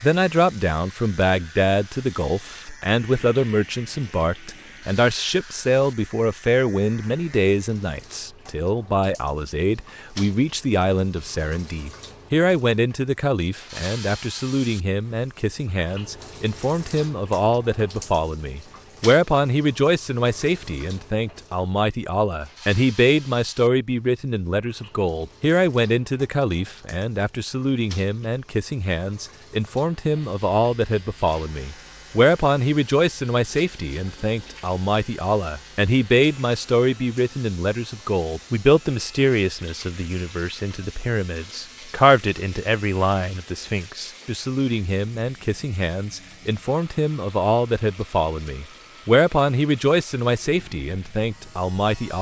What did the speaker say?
Then I dropped down from Baghdad to the Gulf, and with other merchants embarked, and our ship sailed before a fair wind many days and nights, till, by Allah's aid, we reached the island of Serendib. Here I went in to the Caliph, and after saluting him and kissing hands, informed him of all that had befallen me. Whereupon he rejoiced in my safety, and thanked Almighty Allah, and he bade my story be written in letters of gold. Here I went in to the Caliph, and after saluting him and kissing hands, informed him of all that had befallen me. Whereupon he rejoiced in my safety, and thanked Almighty Allah, and he bade my story be written in letters of gold. We built the mysteriousness of the universe into the pyramids, carved it into every line of the Sphinx. After saluting him and kissing hands, informed him of all that had befallen me. Whereupon he rejoiced in my safety, and thanked Almighty Allah.